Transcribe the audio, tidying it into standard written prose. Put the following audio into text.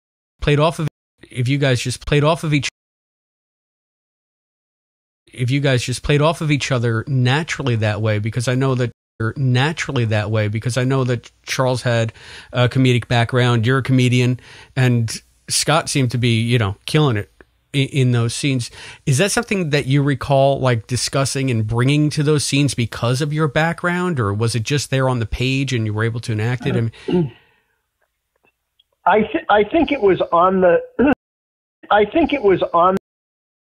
played off of, if you guys just played off of each other naturally that way, because I know that Charles had a comedic background, you're a comedian, and Scott seemed to be, you know, killing it in those scenes. Is that something that you recall like discussing and bringing to those scenes because of your background, or was it just there on the page and you were able to enact it? I think it was on the